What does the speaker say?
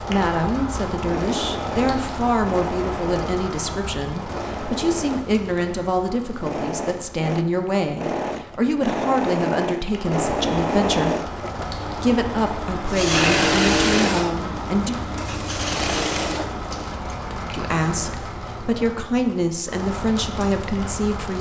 "Madam," said the dervish, "they are far more beautiful than any description; but you seem ignorant of all the difficulties that stand in your way, or you would hardly have undertaken such an adventure. Give it up, I pray you, and return home, and do ask but your kindness and the friendship I have conceived for